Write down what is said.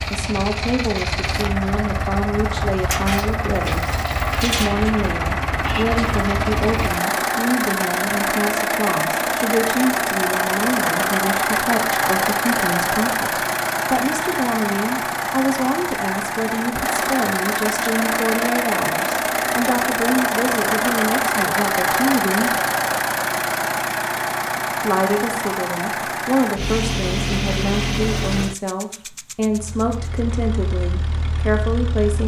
A small table was between them, upon which lay a pile of letters, his morning mail, ready for him to open, read the letter, and pass across, should they choose to be one longer if he wished to touch or to keep in his pocket. But, Mr. Ballerine, I was wanting to ask whether you could spare me just during the 48 hours, and Dr. Burney's visit would be an excellent opportunity. Lighted a cigarette, one of the first things he had learned to do for himself, and smoked contentedly, carefully placing